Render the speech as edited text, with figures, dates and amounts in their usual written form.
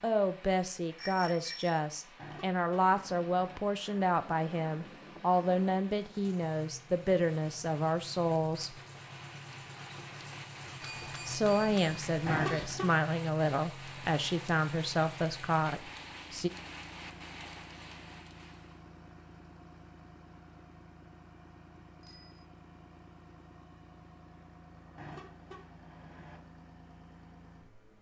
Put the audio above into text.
"Oh, Bessy, God is just, and our lots are well portioned out by Him, although none but He knows the bitterness of our souls." "So I am," said Margaret, smiling a little, as she found herself thus caught.